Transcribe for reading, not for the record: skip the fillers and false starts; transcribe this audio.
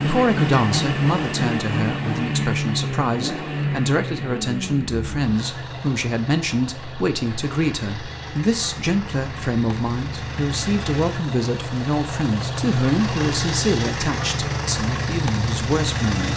Before I could answer, Mother turned to her with an expression of surprise and directed her attention to the friends whom she had mentioned waiting to greet her. In this gentler frame of mind, he received a welcome visit from an old friend, to whom he was sincerely attached, some even in his worst moments.